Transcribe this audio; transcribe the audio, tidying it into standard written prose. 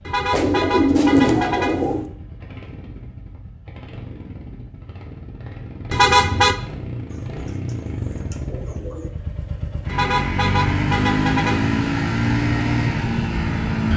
(no speech)